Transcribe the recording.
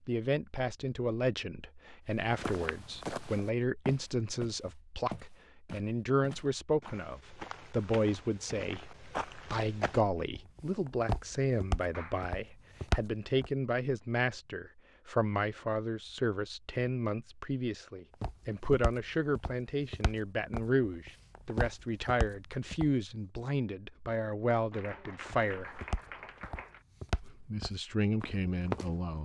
The event passed into a legend, and afterwards, when later instances of pluck and endurance were spoken of, the boys would say, "By golly, little Black Sam, by the by, had been taken by his master from my father's service 10 months previously, and put on a sugar plantation near Baton Rouge. The rest retired, confused and blinded by our well-directed fire." Mrs. Stringham came in alone.